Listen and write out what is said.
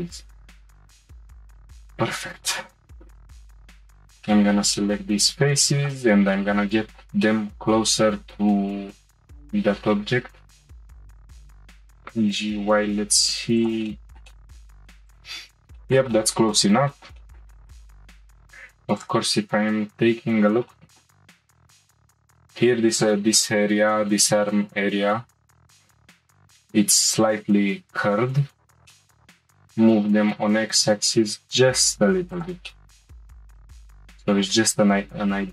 Perfect. I'm gonna select these faces and I'm gonna get them closer to that object. GY, let's see. Yep, that's close enough. Of course, if I'm taking a look here, this arm area, it's slightly curved. Move them on x-axis just a little bit. So it's just an idea.